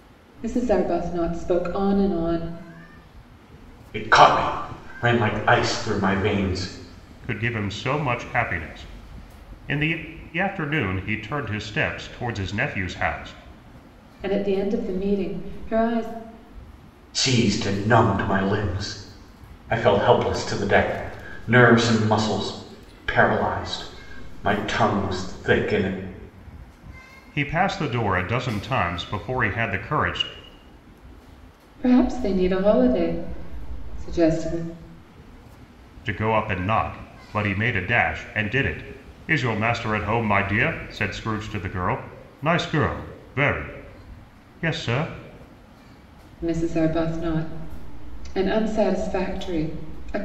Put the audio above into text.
Mrs. Arbuthnot spoke on and on. It caught me, ran like ice through my veins. Could give him so much happiness. In the afternoon, he turned his steps towards his nephew's house. And at the end of the meeting, her eyes seized and numbed my limbs. I fell helpless to the deck, nerves and muscles paralyzed. My tongue was thick in it. He passed the door a dozen times before he had the courage. Perhaps they need a holiday, suggested to go up and knock, but he made a dash and did it. Is your master at home, my dear? Said Scrooge to the girl. Nice girl, very. Yes, sir. Mrs. Arbuthnot. An unsatisfactory,